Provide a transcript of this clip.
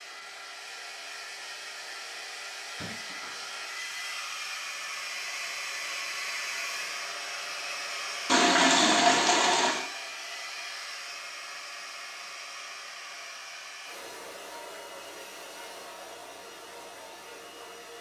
(no speech)